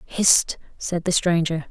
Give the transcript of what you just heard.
"Hist," said the stranger.